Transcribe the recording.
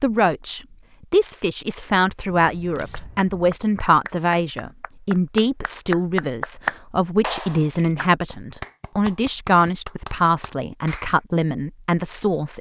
The roach. This fish is found throughout Europe and the western parts of Asia, in deep, still rivers, of which it is an inhabitant, on a dish garnished with parsley and cut lemon, and the sauce